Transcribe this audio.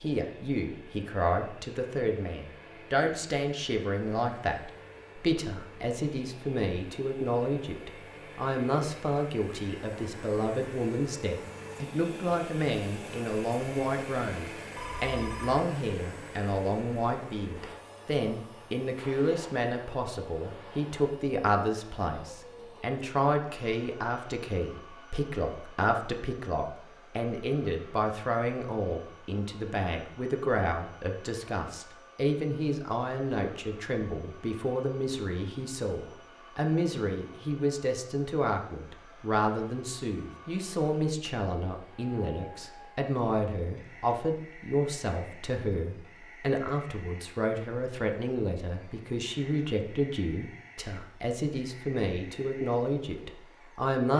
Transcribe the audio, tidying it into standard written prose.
"Here, you," he cried to the third man, "don't stand shivering like that. Bitter as it is for me to acknowledge it, I am thus far guilty of this beloved woman's death." It looked like a man in a long white robe, and long hair and a long white beard. Then, in the coolest manner possible, he took the other's place, and tried key after key, picklock after picklock, and ended by throwing all into the bag with a growl of disgust. Even his iron nature trembled before the misery he saw, a misery he was destined to augment rather than soothe. "You saw Miss Challoner in Lenox, admired her, offered yourself to her, and afterwards wrote her a threatening letter because she rejected you. As it is for me to acknowledge it, I am